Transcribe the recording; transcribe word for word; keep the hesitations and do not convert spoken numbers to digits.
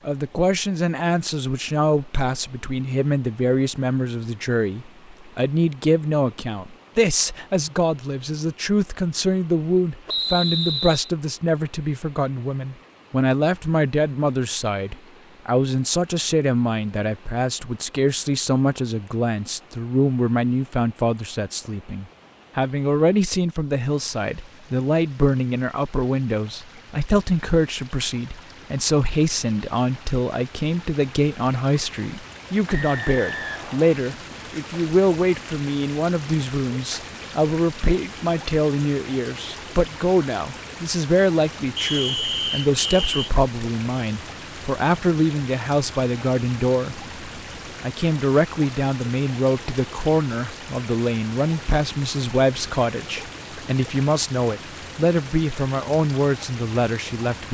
of the questions and answers which now passed between him and the various members of the jury, I need give no account. This, as God lives, is the truth concerning the wound found in the breast of this never-to-be-forgotten woman. When I left my dead mother's side, I was in such a state of mind that I passed with scarcely so much as a glance the room where my new-found father sat sleeping. Having already seen from the hillside the light burning in our upper windows, I felt encouraged to proceed, and so hastened on till I came to the gate on High Street. You could not bear it. Later, if you will wait for me in one of these rooms, I will repeat my tale in your ears. But go now. This is very likely true, and those steps were probably mine, for after leaving the house by the garden door, I came directly down the main road to the corner of the lane running past Missus Webb's cottage. And if you must know it, let it be from her own words in the letter she left